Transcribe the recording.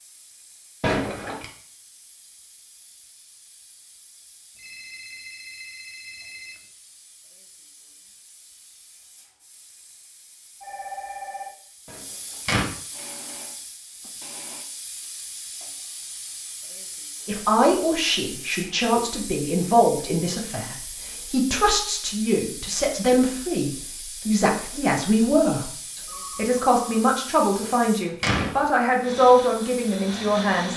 If I or she should chance to be involved in this affair, he trusts to you to set them free, exactly as we were. It has cost me much trouble to find you, but I had resolved on giving them into your hands.